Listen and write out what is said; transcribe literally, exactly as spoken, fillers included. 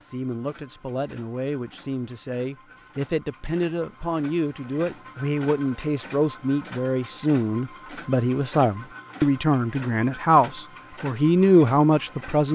Stephen looked at Spilett in a way which seemed to say, "If it depended upon you to do it, we wouldn't taste roast meat very soon," but he was silent. He returned to Granite House, for he knew how much the presence